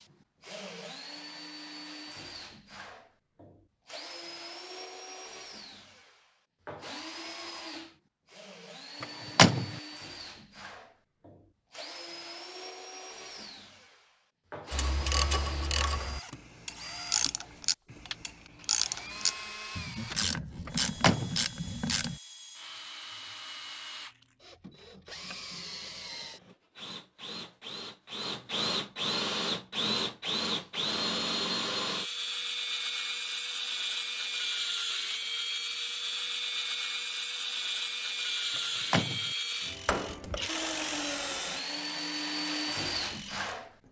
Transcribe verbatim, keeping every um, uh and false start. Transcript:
(no speech)